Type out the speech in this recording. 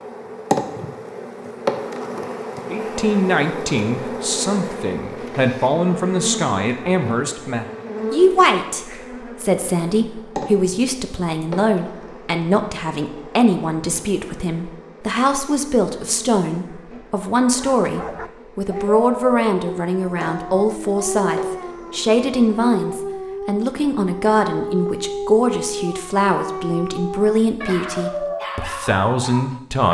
1819, something had fallen from the sky at Amherst, You wait, said Sandy, who was used to playing alone and not having anyone dispute with him. The house was built of stone, of 1 story, with a broad veranda running around all 4 sides, shaded in vines, and looking on a garden in which gorgeous-hued flowers bloomed in brilliant beauty. 1,000 times.